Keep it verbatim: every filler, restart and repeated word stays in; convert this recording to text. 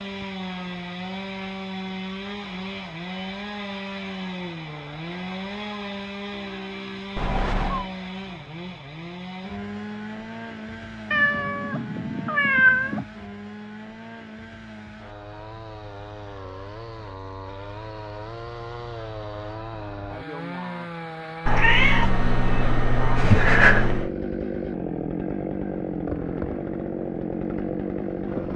(no speech)